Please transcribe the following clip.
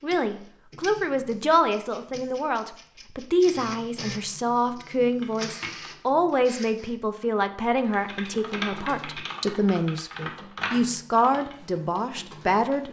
Really, Clover was the jolliest little thing in the world. But these eyes and her soft, cooing voice always made people feel like petting her and taking her part. At the manuscript, you scarred, debauched, battered,